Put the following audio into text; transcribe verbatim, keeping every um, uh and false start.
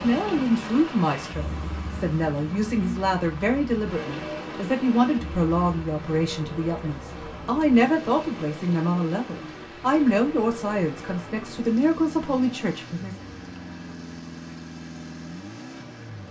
"No, in truth, Maestro," said Nello, using his lather very deliberately, as if he wanted to prolong the operation to the utmost, "I never thought of placing them on a level. I know your science comes next to the miracles of Holy Church for this."